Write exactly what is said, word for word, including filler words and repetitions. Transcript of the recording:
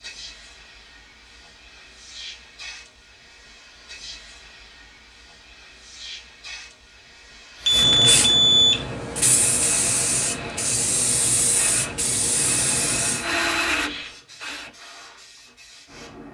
(no speech)